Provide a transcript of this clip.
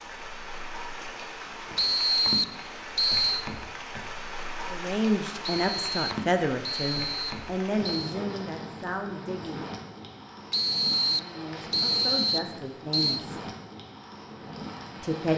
Arranged an upstart feather or two, and then resumed that sound digging. So justly famous. To catch